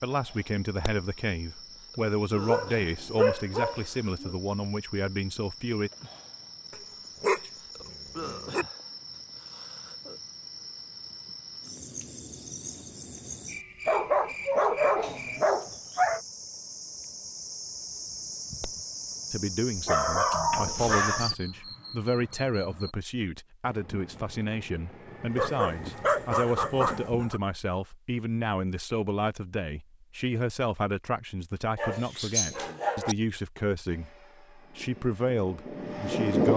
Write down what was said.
At last we came to the head of the cave, where there was a rock dais almost exactly similar to the one on which we had been so furious. To be doing something, I followed the passage. The very terror of the pursuit added to its fascination, and besides, as I was forced to own to myself, even now in this sober light of day, she herself had attractions that I could not forget. Is the use of cursing? She prevailed, and she is gone.